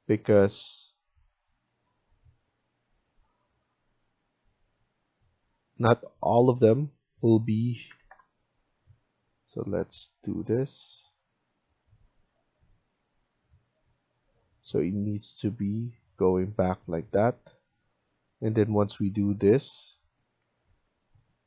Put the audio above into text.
because not all of them will be. So let's do this. So it needs to be going back like that. And then once we do this,